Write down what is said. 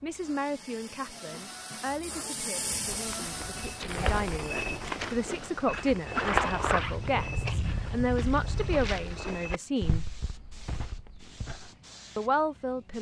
Mrs. Merrithew and Catherine early disappeared into the regions of the kitchen and dining room, for the 6 o'clock dinner was to have several guests, and there was much to be arranged and overseen. The well-filled